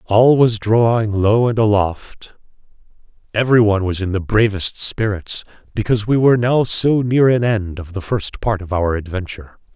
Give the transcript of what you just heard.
All was drawing low and aloft. Everyone was in the bravest spirits, because we were now so near an end of the first part of our adventure.